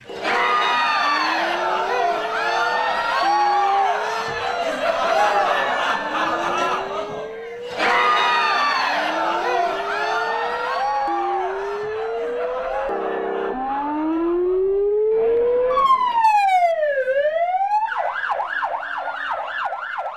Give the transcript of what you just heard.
(no speech)